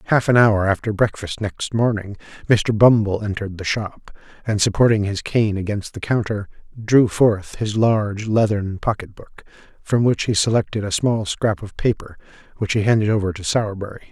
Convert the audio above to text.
Half an hour after breakfast next morning, Mr. Bumble entered the shop, and supporting his cane against the counter, drew forth his large leathern pocket-book, from which he selected a small scrap of paper, which he handed over to Sowerberry.